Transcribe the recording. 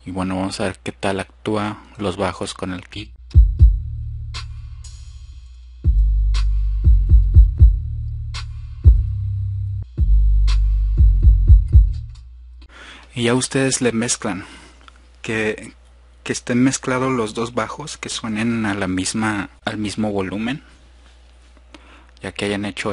Y bueno, vamos a ver qué tal actúa los bajos con el kick. Y ya ustedes le mezclan, que estén mezclados los dos bajos, que suenen a al mismo volumen, ya que hayan hecho